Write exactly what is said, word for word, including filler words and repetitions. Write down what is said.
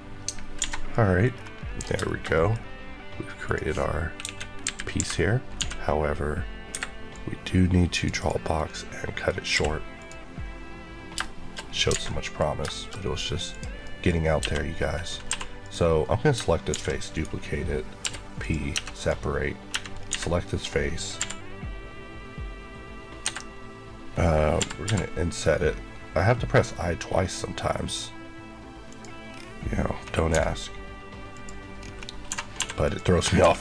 All right, there we go. We've created our piece here. However, we do need to draw a box and cut it short. It showed so much promise, but it was just getting out there, you guys. So I'm gonna select this face, duplicate it, P, separate, select this face. Uh, we're gonna inset it. I have to press I twice sometimes. You know, don't ask. But it throws me off